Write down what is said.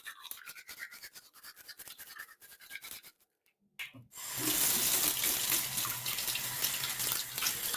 (no speech)